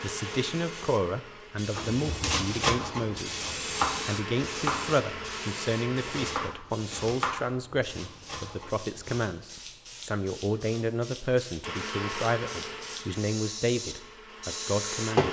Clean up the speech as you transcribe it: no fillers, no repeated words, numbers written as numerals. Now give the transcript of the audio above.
the sedition of Korah and of the multitude against Moses, and against his brother concerning the priesthood, upon Saul's transgression of the prophet's commands, Samuel ordained another person to be king privately, whose name was David, as God commanded.